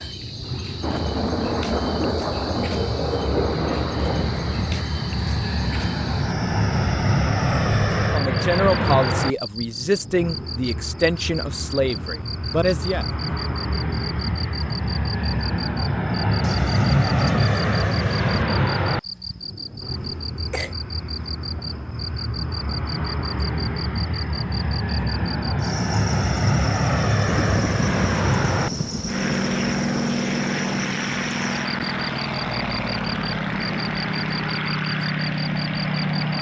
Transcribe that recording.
On the general policy of resisting the extension of slavery, but as yet,